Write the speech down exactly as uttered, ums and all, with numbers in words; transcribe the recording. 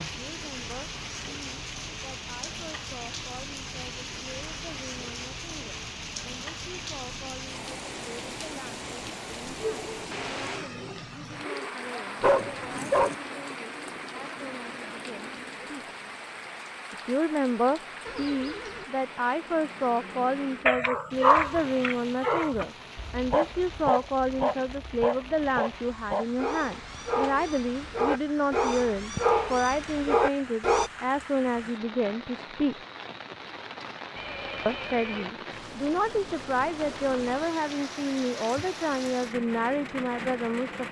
You remember that I first saw fall inside the clear of the ring on your finger, and which you saw fall into the clear of the lampshade at the same time. Actually, you did not know, but I was doing it after I began to speak. You remember, see, that I first saw fall inside the clear of the ring on my finger, and this you saw fall inside the flame of the lamp you had in your hand. But I believe you did not hear him, for I think he fainted as soon as he began to speak. Said he, do not be surprised at your never having seen me all the time you have been married to my brother Mustafa.